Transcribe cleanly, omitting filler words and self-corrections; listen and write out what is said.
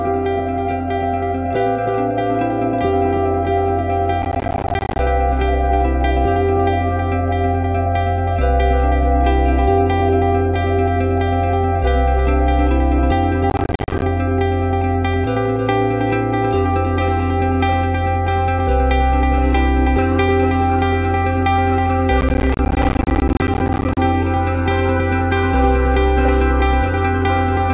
(no speech)